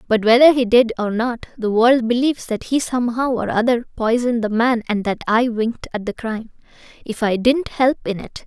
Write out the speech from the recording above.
But whether he did or not, the world believes that he somehow or other poisoned the man and that I winked at the crime. If I didn't help in it,